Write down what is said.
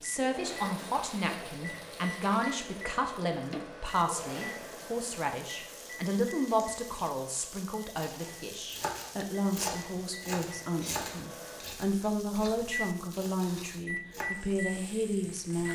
Serve it on a hot napkin and garnish with cut lemon, parsley, horseradish, and a little lobster coral sprinkled over the fish. At last a hoarse voice answered him, and from the hollow trunk of a lime tree appeared a hideous man.